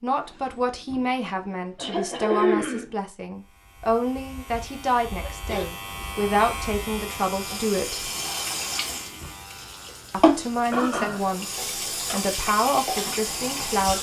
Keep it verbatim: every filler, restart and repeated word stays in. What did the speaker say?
not but what he may have meant to bestow on us his blessing, only that he died next day, without taking the trouble to do it. Up to my knees at once, and the power of the drifting cloud